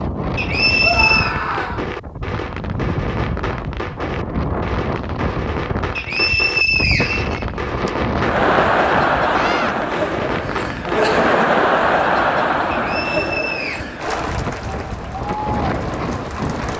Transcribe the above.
(no speech)